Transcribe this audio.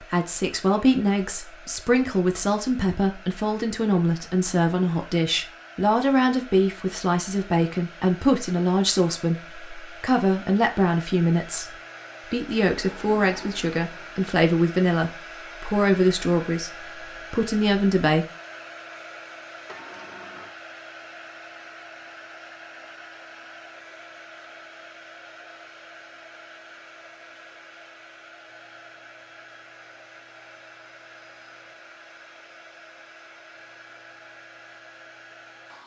Add 6 well-beaten eggs, sprinkle with salt and pepper and fold into an omelette and serve on a hot dish. Lard a round of beef with slices of bacon and put in a large saucepan. Cover and let brown a few minutes. Beat the yolks of 4 eggs with sugar and flavour with vanilla. Pour over the strawberries. Put in the oven to bake.